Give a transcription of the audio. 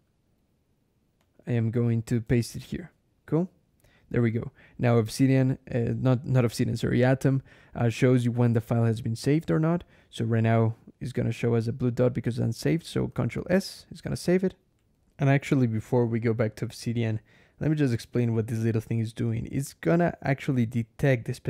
I am going to paste it here. Cool. There we go. Now Obsidian, not Obsidian, sorry, Atom shows you when the file has been saved or not. So right now it's going to show as a blue dot because it's unsaved. So Control S is going to save it. And actually, before we go back to Obsidian, let me just explain what this little thing is doing. It's going to actually detect the